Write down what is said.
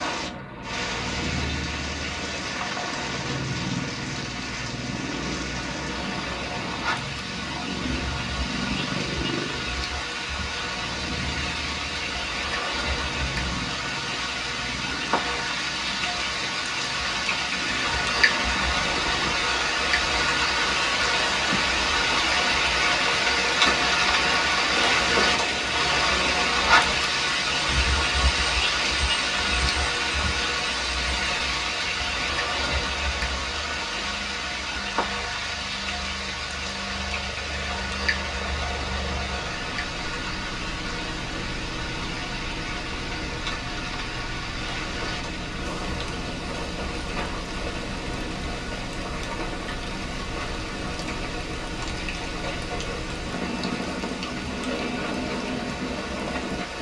(no speech)